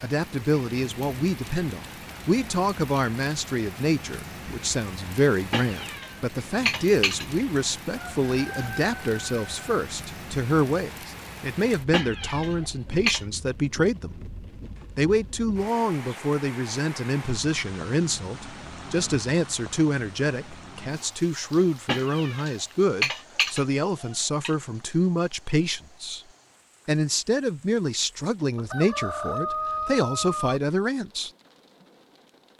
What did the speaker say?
Adaptability is what we depend on. We talk of our mastery of nature, which sounds very grand, but the fact is we respectfully adapt ourselves first to her ways. It may have been their tolerance and patience that betrayed them. They wait too long before they resent an imposition or insult. Just as ants are too energetic, cats too shrewd for their own highest good, so the elephants suffer from too much patience. And instead of merely struggling with nature for it, they also fight other ants.